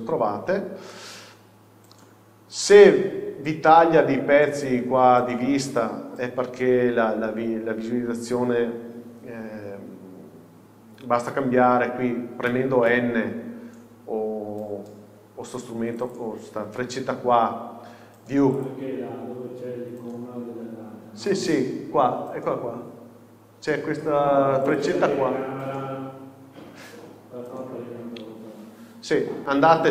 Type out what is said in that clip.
trovate. Se vi taglia dei pezzi qua di vista è perché la visualizzazione basta cambiare qui premendo N o sto strumento, o sta freccetta qua, view. Anche là dove c'è l'icona della... Sì, qua, eccola qua. C'è questa freccetta qua. Sì, andate